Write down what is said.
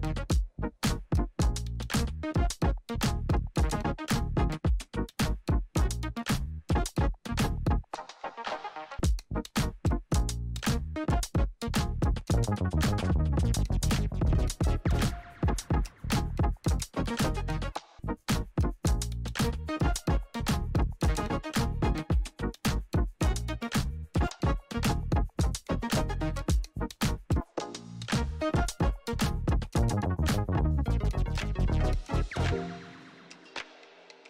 (no speech)